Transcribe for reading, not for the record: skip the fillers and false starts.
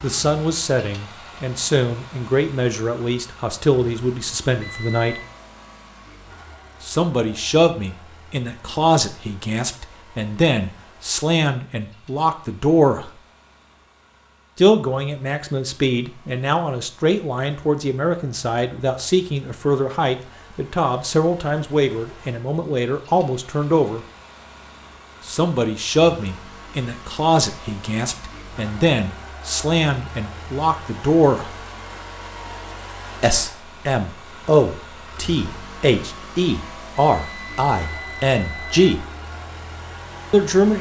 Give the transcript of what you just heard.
The sun was setting, and soon, in great measure at least, hostilities would be suspended for the night. "Somebody shoved me in that closet," he gasped, "and then slammed and locked the door." Still going at maximum speed, and now on a straight line towards the American side without seeking a further height, the Taube several times wavered, and a moment later almost turned over. "Somebody shoved me in that closet," he gasped, and then slammed and locked the door. SMOTHERING. The German